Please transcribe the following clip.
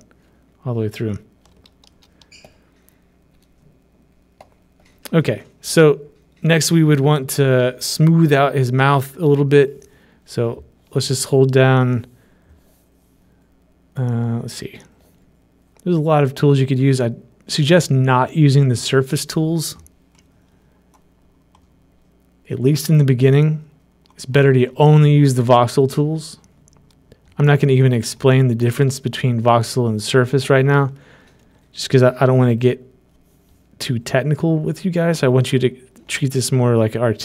all the way through. Okay, so next we would want to smooth out his mouth a little bit. So let's just hold down, let's see. There's a lot of tools you could use. I'd suggest not using the surface tools, at least in the beginning. It's better to only use the voxel tools. I'm not going to even explain the difference between voxel and surface right now, just because I don't want to get too technical with you guys. I want you to treat this more like an